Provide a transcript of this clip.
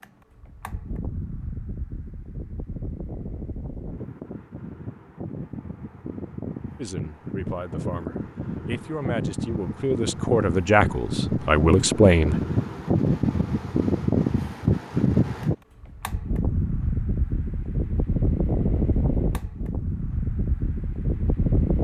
"Reason," replied the farmer. "If your majesty will clear this court of the jackals, I will explain."